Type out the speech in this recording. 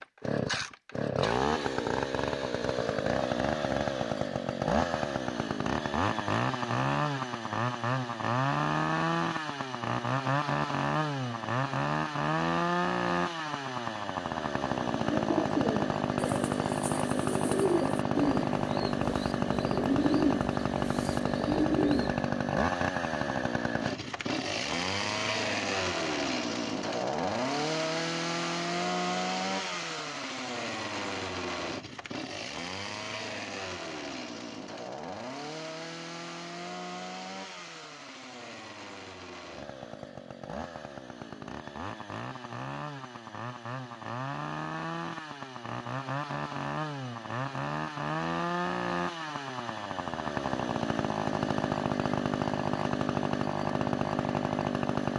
(no speech)